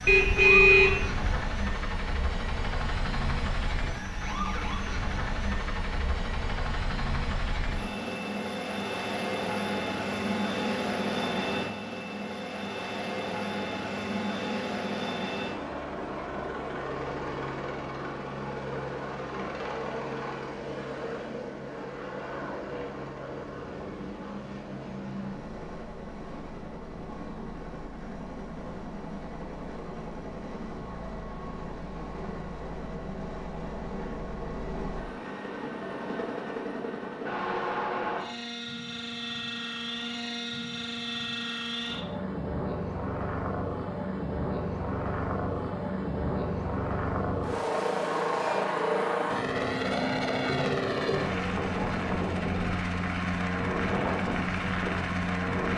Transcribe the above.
(no speech)